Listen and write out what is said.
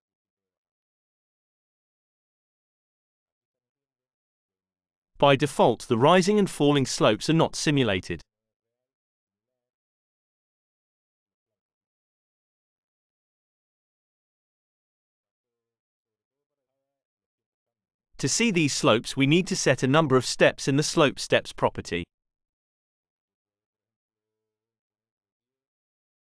By default, the rising and falling slopes are not simulated. To see these slopes, we need to set a number of steps in the slope steps property.